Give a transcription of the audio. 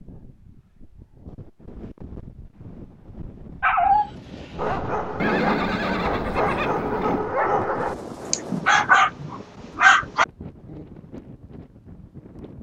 (no speech)